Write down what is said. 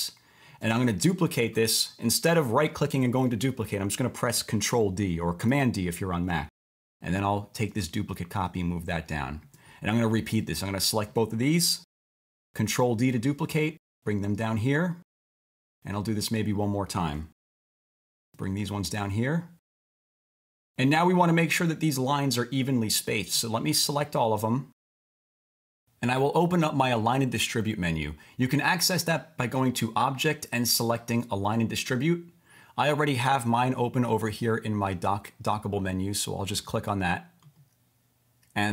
And I'm going to duplicate this. Instead of right-clicking and going to duplicate, I'm just going to press Control-D or Command-D if you're on Mac. And then I'll take this duplicate copy and move that down. And I'm going to repeat this. I'm going to select both of these, Control-D to duplicate, bring them down here, and I'll do this maybe one more time. Bring these ones down here. And now we want to make sure that these lines are evenly spaced. So let me select all of them. And I will open up my Align and Distribute menu. You can access that by going to Object and selecting Align and Distribute. I already have mine open over here in my dockable menu, so I'll just click on that.